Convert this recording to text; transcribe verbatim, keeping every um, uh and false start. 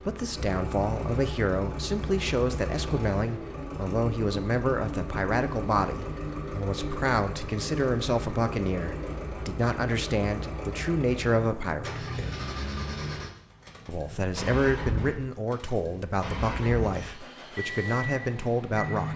But this downfall of a hero simply shows that Esquemeling, although he was a member of the piratical body and was proud to consider himself a buccaneer, did not understand the true nature of a pirate. Wolf that has ever been written or told about the buccaneer life, which could not have been told about Rock.